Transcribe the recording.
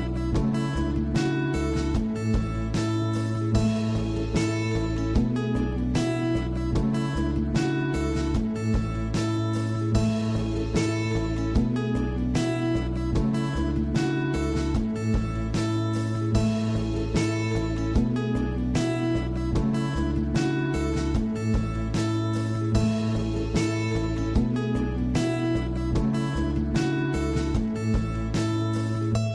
(no speech)